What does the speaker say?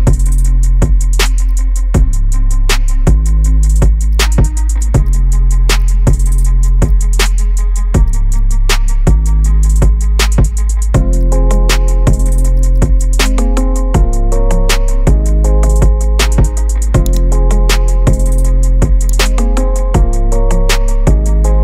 (no speech)